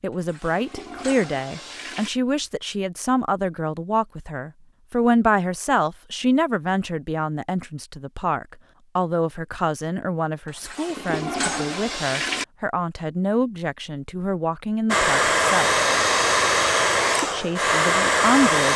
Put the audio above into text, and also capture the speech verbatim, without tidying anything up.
It was a bright, clear day, and she wished that she had some other girl to walk with her, for when by herself she never ventured beyond the entrance to the park, although if her cousin or one of her school friends could go with her, her aunt had no objection to her walking in the park itself. Chase Liberty on board